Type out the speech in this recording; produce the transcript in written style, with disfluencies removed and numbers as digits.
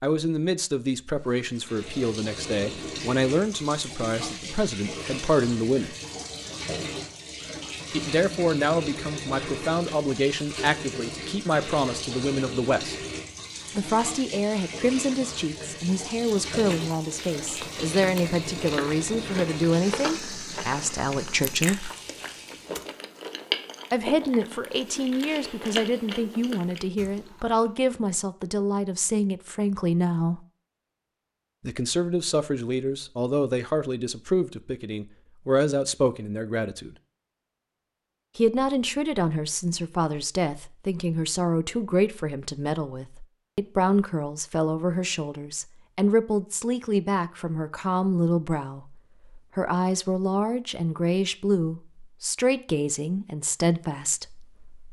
I was in the midst of these preparations for appeal the next day when I learned to my surprise that the President had pardoned the women. It therefore now becomes my profound obligation actively to keep my promise to the women of the West. The frosty air had crimsoned his cheeks, and his hair was curling around his face. Is there any particular reason for her to do anything? Asked Alec Churchill. I've hidden it for 18 years because I didn't think you wanted to hear it, but I'll give myself the delight of saying it frankly now. The conservative suffrage leaders, although they heartily disapproved of picketing, were as outspoken in their gratitude. He had not intruded on her since her father's death, thinking her sorrow too great for him to meddle with. Light brown curls fell over her shoulders and rippled sleekly back from her calm little brow. Her eyes were large and grayish-blue, straight-gazing and steadfast.